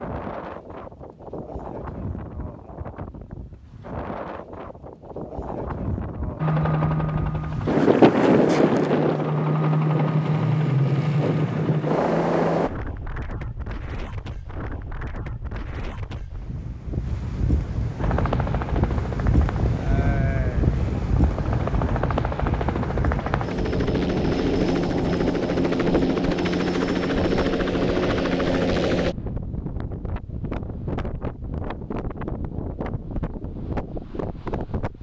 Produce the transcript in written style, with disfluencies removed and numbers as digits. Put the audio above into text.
(no speech)